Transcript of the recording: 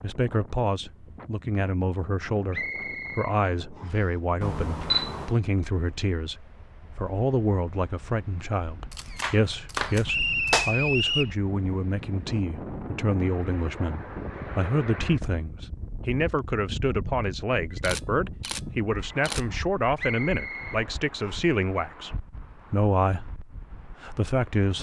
Miss Baker paused, looking at him over her shoulder, her eyes very wide open, blinking through her tears, for all the world like a frightened child. Yes, I always heard you when you were making tea, returned the old Englishman. I heard the tea things. He never could have stood upon his legs, that bird. He would have snapped them short off in a minute, like sticks of sealing wax. No, the fact is,